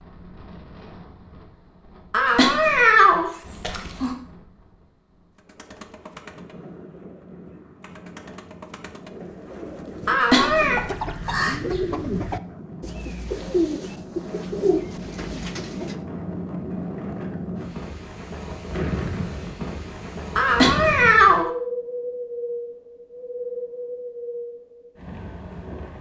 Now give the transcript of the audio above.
(no speech)